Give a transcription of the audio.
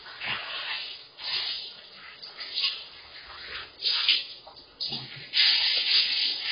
(no speech)